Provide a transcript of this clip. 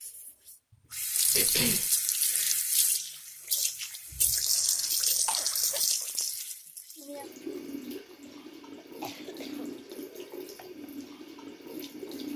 (no speech)